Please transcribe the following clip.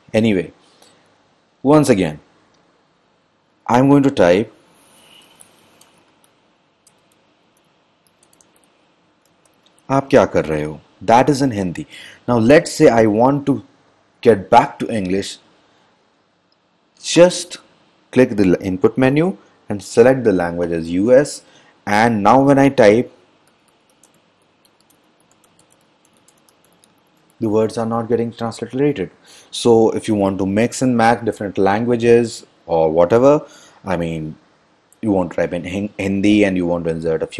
Anyway, once again, I'm going to type आप क्या कर रहे हो? That is in Hindi. Now let's say I want to get back to English. Just click the input menu and select the language as US, and now when I type, the words are not getting transliterated. So if you want to mix and match different languages or whatever, I mean, you want to type in Hindi and you want to insert a few